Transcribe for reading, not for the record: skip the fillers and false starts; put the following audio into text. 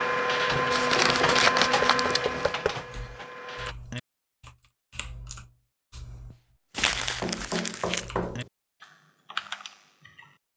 (no speech)